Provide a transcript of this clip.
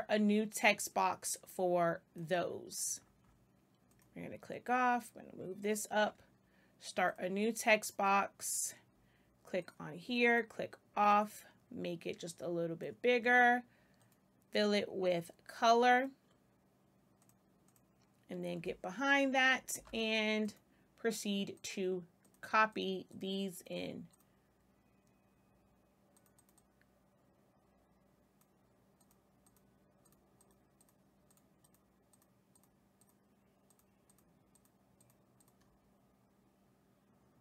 a new text box for those. We're going to click off. I'm going to move this up, start a new text box, click on here, click off, make it just a little bit bigger, fill it with color, and then get behind that and proceed to copy these in.